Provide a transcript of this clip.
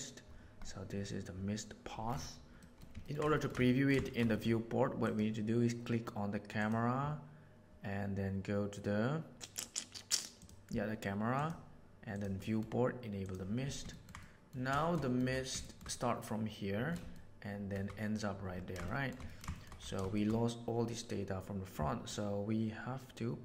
mist. So this is the mist path. In order to preview it in the viewport, what we need to do is click on the camera and then go to the camera and then viewport, enable the mist. Now the mist start from here and then ends up right there, right? So we lost all this data from the front, so we have to